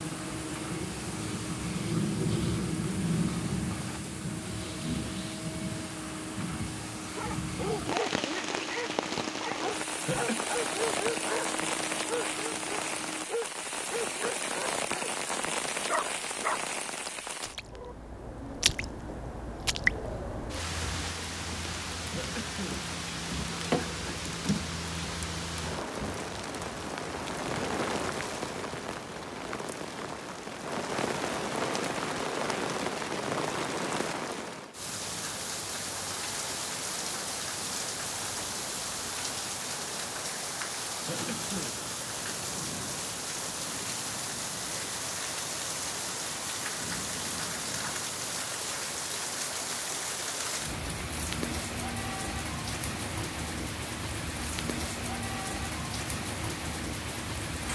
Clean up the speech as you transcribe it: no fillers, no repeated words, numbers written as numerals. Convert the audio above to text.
(no speech)